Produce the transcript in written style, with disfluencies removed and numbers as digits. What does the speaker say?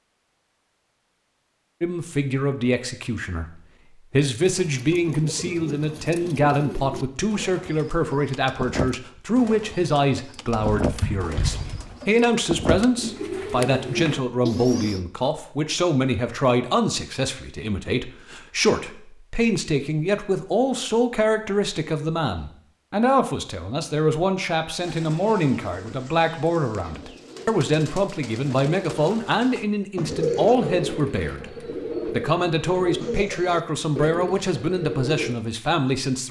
Grim figure of the executioner, his visage being concealed in a 10-gallon pot with 2 circular perforated apertures through which his eyes glowered furiously. He announced his presence by that gentle Rumbolian cough which so many have tried unsuccessfully to imitate, short, painstaking, yet with all so characteristic of the man. And Alf was telling us there was one chap sent in a mourning card with a black border around it. It was then promptly given by megaphone, and in an instant all heads were bared. The commendatory's patriarchal sombrero, which has been in the possession of his family since